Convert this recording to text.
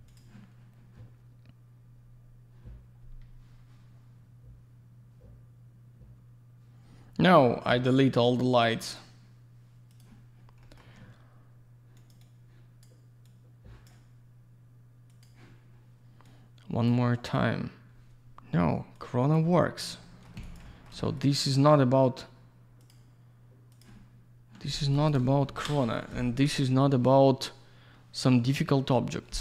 No, I delete all the lights. One more time. No, Corona works. So this is not about Corona, and this is not about some difficult objects.